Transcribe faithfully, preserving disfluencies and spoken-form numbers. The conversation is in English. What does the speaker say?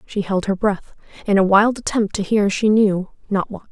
She held her breath, in a wild attempt to hear she knew not what.